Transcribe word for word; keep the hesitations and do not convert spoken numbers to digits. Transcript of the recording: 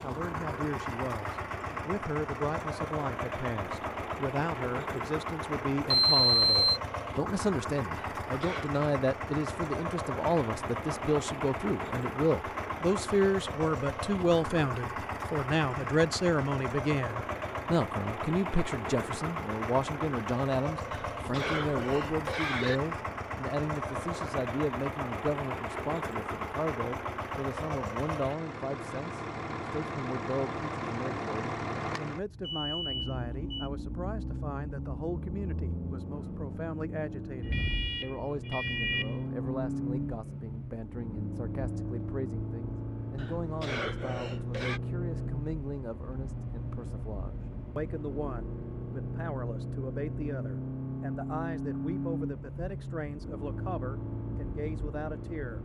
I learned how dear she was. With her, the brightness of life had passed. Without her, existence would be intolerable. Don't misunderstand me. I don't deny that it is for the interest of all of us that this bill should go through, and it will. Those fears were but too well founded, for now the dread ceremony began. Now, Colonel, can you picture Jefferson, or Washington, or John Adams franking their wardrobes through the mail, and adding the facetious idea of making the government responsible for the cargo for the sum of one dollar and five cents? Statesmen would borrow pieces of their. In the midst of my own anxiety, I was surprised to find that the whole community was most profoundly agitated. They were always talking in a row, everlastingly gossiping, bantering, and sarcastically praising things, and going on in a style which was a curious commingling of earnest and persiflage. Waken the one, but powerless to abate the other, and the eyes that weep over the pathetic strains of Lochaber can gaze without a tear